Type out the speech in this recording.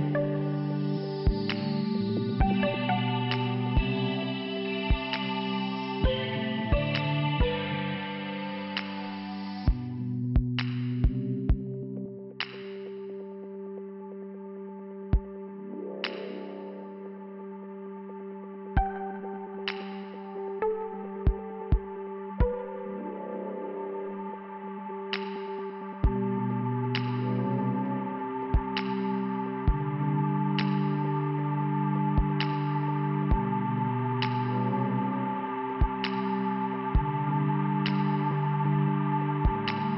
(no speech)